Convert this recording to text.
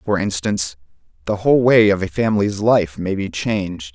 For instance, the whole way of a family's life may be changed